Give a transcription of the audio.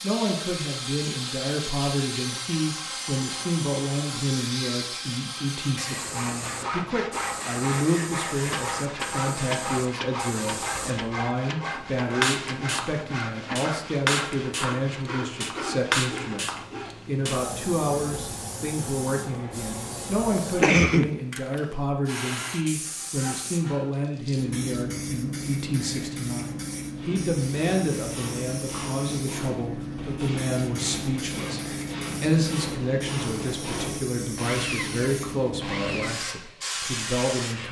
No one could have been in dire poverty than he when the steamboat landed him in New York in 1869. Be quick! I removed the spring of such contact wheels at zero, and the line, battery, and inspecting light all scattered through the financial district set the instrument. In about 2 hours, things were working again. No one could have been in dire poverty than he when the steamboat landed him in New York in 1869. He demanded of the man the cause of the trouble, but the man was speechless. Edison's connections with this particular device was very close while it lasted. His belt